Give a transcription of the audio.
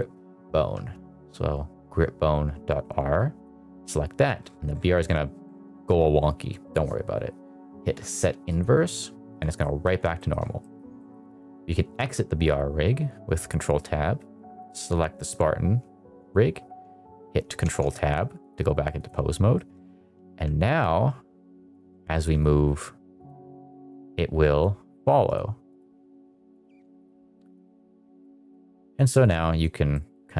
bone. So gripbone.r, select that, and the BR is going to go all wonky. Don't worry about it. Hit set inverse, and it's going to go right back to normal. You can exit the BR rig with Control Tab, select the Spartan rig, hit Control Tab to go back into pose mode. And now, as we move, it will follow. And so now you can kind